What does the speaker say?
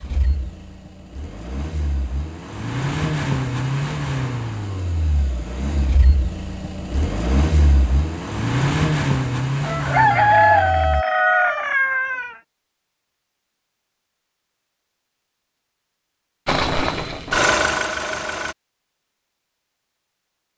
(no speech)